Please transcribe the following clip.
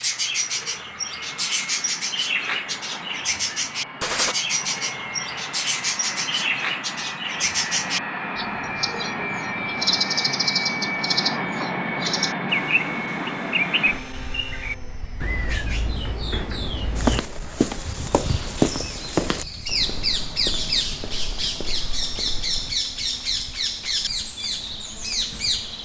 (no speech)